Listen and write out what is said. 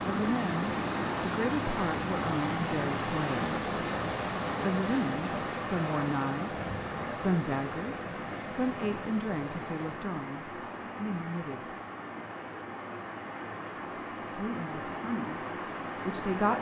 Of the men, the greater part were armed in various ways. Of the women, some wore knives, some daggers, some ate and drank as they looked on, many knitted. 3 under the hammock, which they got